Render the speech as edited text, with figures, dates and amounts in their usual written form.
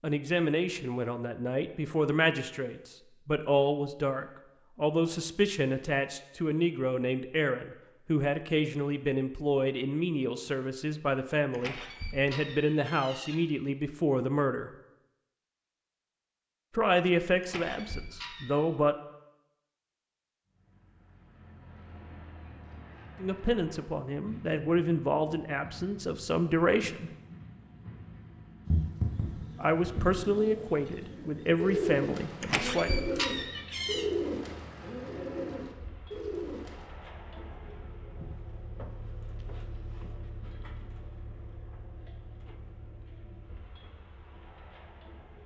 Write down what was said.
An examination went on that night before the magistrates, but all was dark, although suspicion attached to a negro named Aaron, who had occasionally been employed in menial services by the family, and had been in the house immediately before the murder. Try the effects of absence, though but a penance upon him that would have involved an absence of some duration. I was personally acquainted with every family of the Swipe.